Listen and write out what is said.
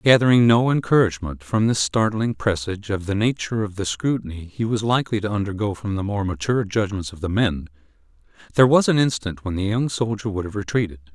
gathering no encouragement from this startling presage of the nature of the scrutiny he was likely to undergo from the more mature judgments of the men, there was an instant when the young soldier would have retreated,